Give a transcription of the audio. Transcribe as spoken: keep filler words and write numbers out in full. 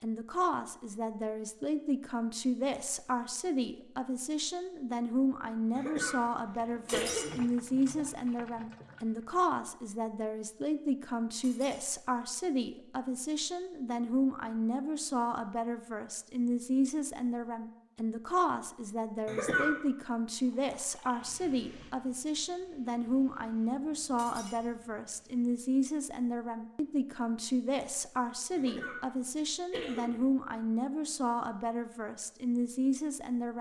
And the cause is that there is lately come to this, our city, a physician than whom I never saw a better versed in diseases and their remedies. And the cause is that there is lately come to this, our city, a physician than whom I never saw a better versed in diseases and their remedies. And the cause is that there is lately come to this, our city, a physician than whom I never saw a better versed in diseases and their remedies. Lately come to this, our city, a physician than whom I never saw a better versed in diseases and their remedies.